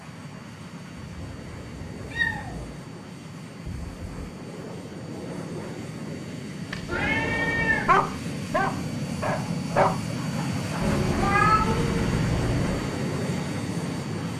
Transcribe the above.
(no speech)